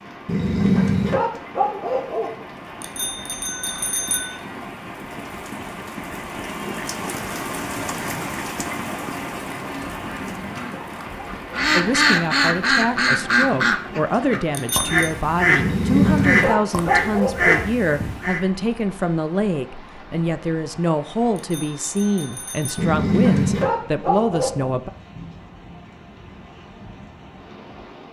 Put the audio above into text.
Risking a heart attack, a stroke, or other damage to your body. 200,000 tons per year have been taken from the lake, and yet there is no hole to be seen, and strong winds that blow the snow about.